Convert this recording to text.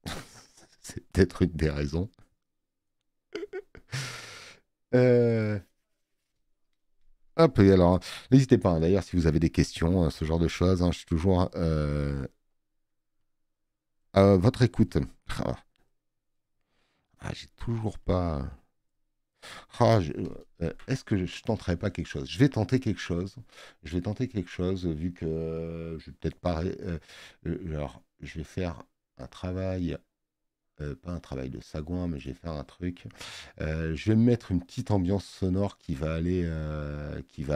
C'est peut-être une des raisons. Hop, et alors, n'hésitez pas, d'ailleurs, si vous avez des questions, ce genre de choses, je suis toujours à votre écoute. J'ai toujours pas... est-ce que je tenterai pas quelque chose? Je vais tenter quelque chose. Vu que je vais peut-être pas... alors, je vais faire un travail... pas un travail de sagouin, mais je vais faire un truc. Je vais me mettre une petite ambiance sonore qui va aller...